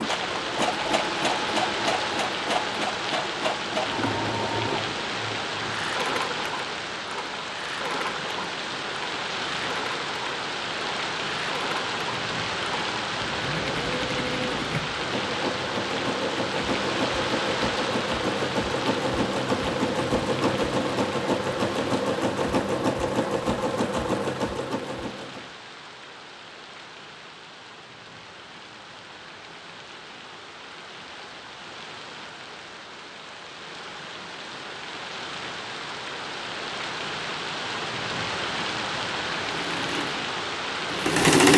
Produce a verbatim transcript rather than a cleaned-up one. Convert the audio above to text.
(no speech)